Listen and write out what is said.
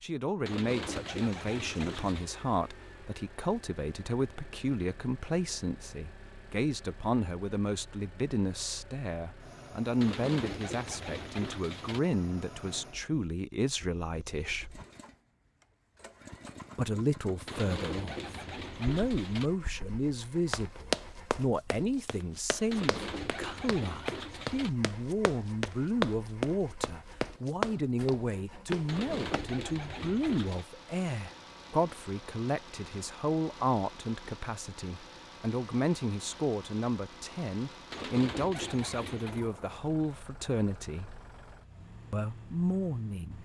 She had already made such innovation upon his heart that he cultivated her with peculiar complacency, gazed upon her with a most libidinous stare, and unbended his aspect into a grin that was truly Israelitish. But a little further off, no motion is visible, nor anything save colour, dim warm blue of water, widening away to melt into blue of air. Godfrey collected his whole art and capacity, and augmenting his score to number 10, indulged himself with a view of the whole fraternity. Morning.